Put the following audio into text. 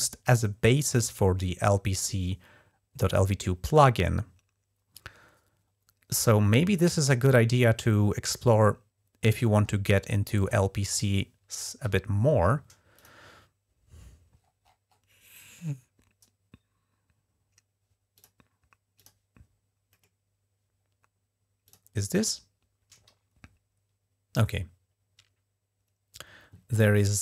as a basis for the LPC.lv2 plugin. So maybe this is a good idea to explore if you want to get into LPC a bit more. Is this? Okay. There is